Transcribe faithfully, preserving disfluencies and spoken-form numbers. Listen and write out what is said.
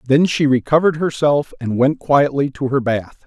Then she recovered herself and went quietly to her bath.